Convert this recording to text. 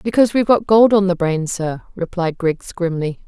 "Because we've got gold on the brain, sir," replied Griggs grimly.